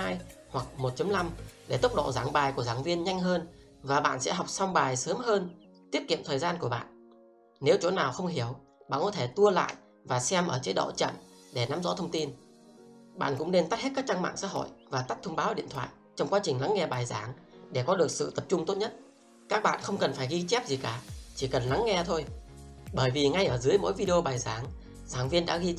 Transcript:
1.2 hoặc 1.5 để tốc độ giảng bài của giảng viên nhanh hơn và bạn sẽ học xong bài sớm hơn, tiết kiệm thời gian của bạn. Nếu chỗ nào không hiểu, bạn có thể tua lại và xem ở chế độ chậm để nắm rõ thông tin. Bạn cũng nên tắt hết các trang mạng xã hội và tắt thông báo điện thoại trong quá trình lắng nghe bài giảng để có được sự tập trung tốt nhất. Các bạn không cần phải ghi chép gì cả, chỉ cần lắng nghe thôi. Bởi vì ngay ở dưới mỗi video bài giảng, giảng viên đã ghi